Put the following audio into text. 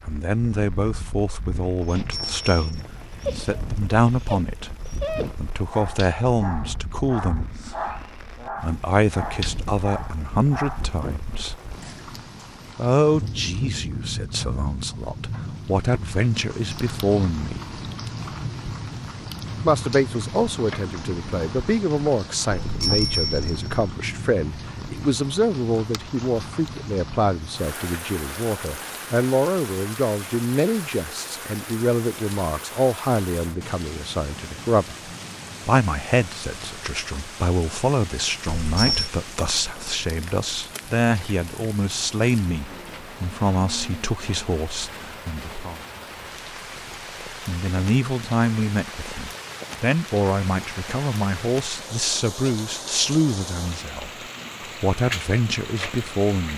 And then they both forthwithal went to the stone, and set them down upon it, and took off their helms to cool them, and either kissed other 100 times. "Oh, Jesu," said Sir Launcelot, "what adventure is befallen me?" Master Bates was also attending to the play, but being of a more excited nature than his accomplished friend, it was observable that he more frequently applied himself to the gin and water, and moreover indulged in many jests and irrelevant remarks, all highly unbecoming a scientific rubber. "By my head," said Sir Tristram, "I will follow this strong knight that thus hath shamed us. There he had almost slain me, and from us he took his horse and departed. And in an evil time we met with him. Then, or I might recover my horse, this Sir Breuse slew the damsel. What adventure is befallen me?"